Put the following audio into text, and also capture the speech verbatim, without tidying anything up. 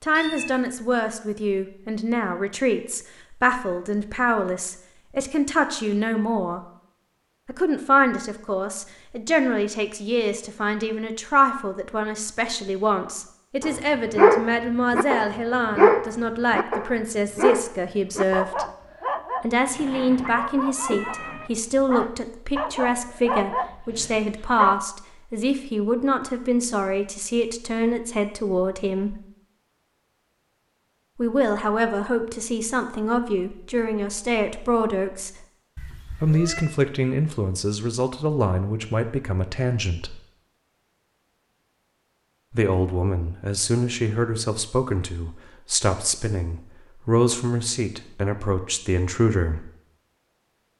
Time has done its worst with you, and now retreats, baffled and powerless. It can touch you no more. I couldn't find it, of course. It generally takes years to find even a trifle that one especially wants. It is evident Mademoiselle Helene does not like the Princess Ziska, he observed. And as he leaned back in his seat, he still looked at the picturesque figure which they had passed, as if he would not have been sorry to see it turn its head toward him. We will, however, hope to see something of you during your stay at Broadoaks. From these conflicting influences resulted a line which might become a tangent. The old woman, as soon as she heard herself spoken to, stopped spinning, rose from her seat, and approached the intruder.